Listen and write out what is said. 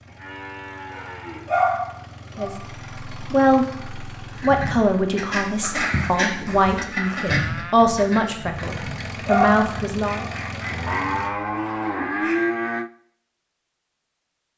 Well, what color would you call this? All white and thin, also much freckled. Her mouth was large.